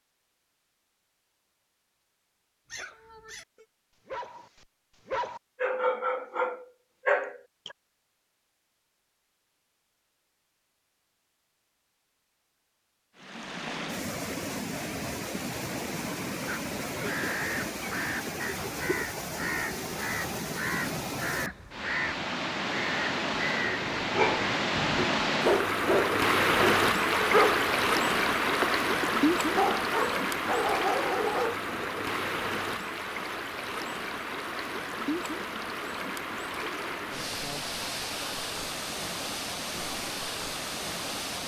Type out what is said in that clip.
(no speech)